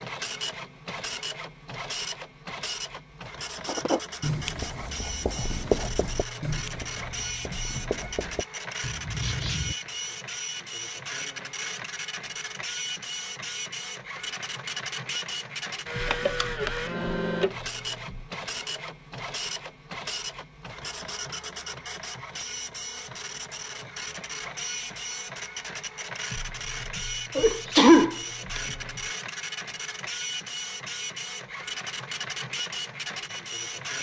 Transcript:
(no speech)